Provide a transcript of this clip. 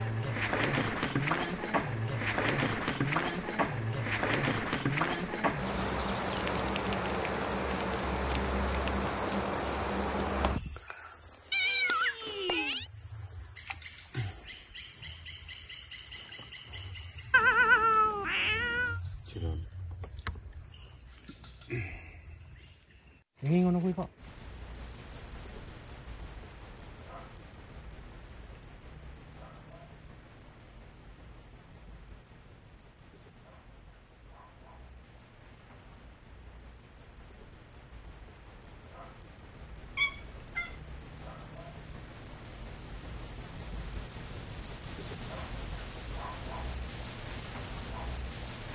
Ngono kuwi kok.